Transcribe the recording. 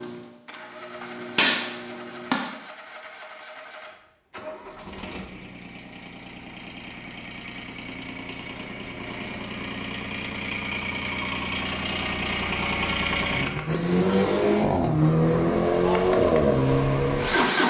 (no speech)